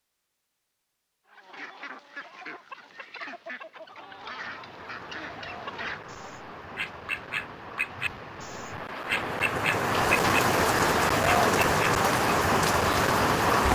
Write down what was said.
(no speech)